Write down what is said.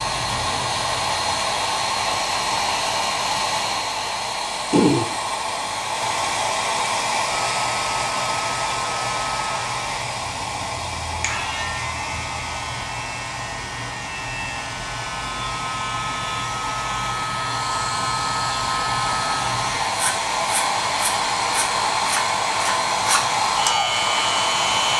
(no speech)